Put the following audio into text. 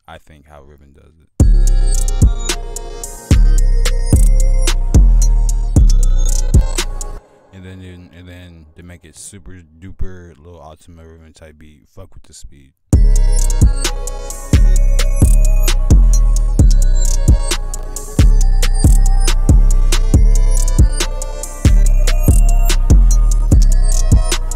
I think, how Riven does it. And then to make it super duper little Ultimate Riven type beat, fuck with the speed.